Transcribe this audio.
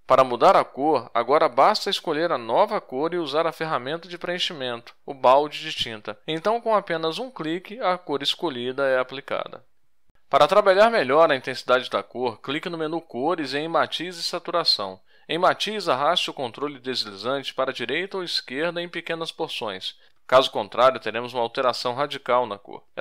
Para mudar a cor, agora basta escolher a nova cor e usar a ferramenta de preenchimento, o balde de tinta. Então, com apenas um clique, a cor escolhida é aplicada. Para trabalhar melhor a intensidade da cor, clique no menu Cores e em Matiz e Saturação. Em Matiz, arraste o controle deslizante para a direita ou esquerda em pequenas porções. Caso contrário, teremos uma alteração radical na cor.